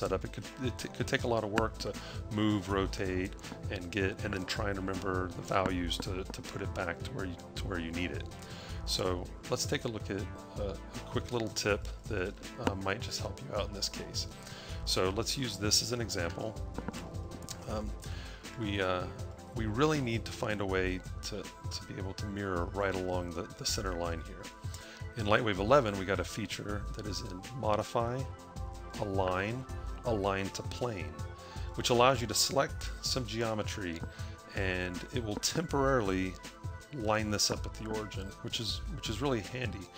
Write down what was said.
setup. It could take a lot of work to move, rotate, and then try and remember the values to put it back to where you need it. So let's take a look at a quick little tip that might just help you out in this case. So let's use this as an example. We really need to find a way to be able to mirror right along the center line here. In Lightwave 11, we got a feature that is in Modify, Align to Plane, which allows you to select some geometry and it will temporarily line this up at the origin, which is really handy.